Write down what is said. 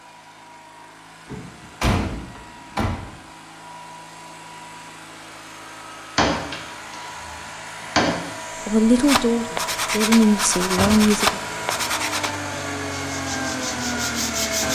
of a little daughter living in the sea long years ago.